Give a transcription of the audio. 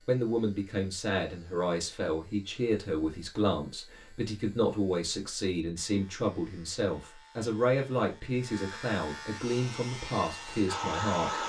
When the woman became sad and her eyes fell, he cheered her with his glance, but he could not always succeed and seemed troubled himself. As a ray of light pierces a cloud, a gleam from the past pierced my heart.